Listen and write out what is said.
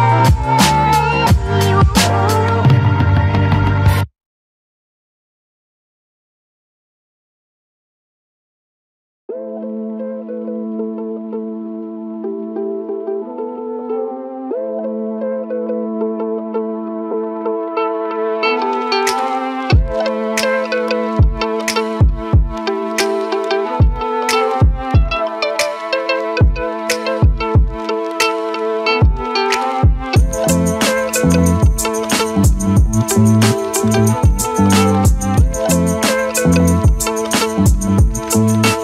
(no speech)